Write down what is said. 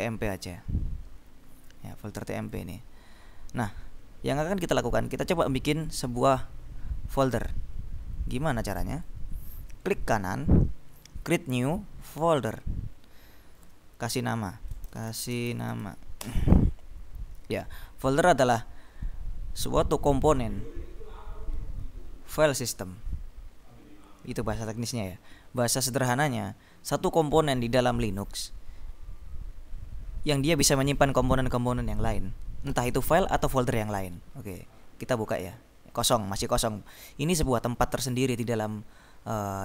TMP aja. Ya, folder TMP ini. Nah, yang akan kita lakukan, kita coba bikin sebuah folder. Gimana caranya? Klik kanan, create new folder. Kasih nama. Ya, folder adalah suatu komponen file system. Itu bahasa teknisnya ya. Bahasa sederhananya, satu komponen di dalam Linux yang dia bisa menyimpan komponen-komponen yang lain, entah itu file atau folder yang lain. Oke, kita buka ya. Kosong, masih kosong. Ini sebuah tempat tersendiri di dalam